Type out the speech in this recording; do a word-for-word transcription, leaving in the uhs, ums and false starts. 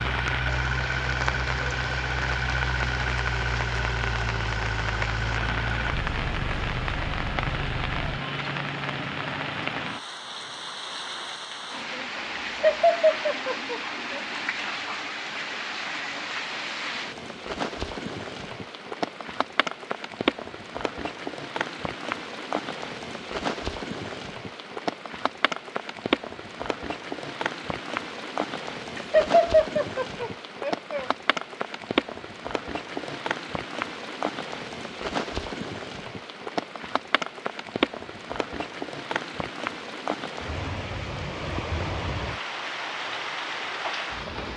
(no speech)